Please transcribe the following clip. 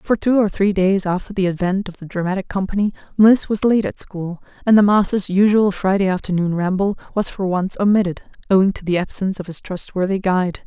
For 2 or 3 days after the advent of the dramatic company, Mliss was late at school, and the master's usual Friday afternoon ramble was for once omitted, owing to the absence of his trustworthy guide.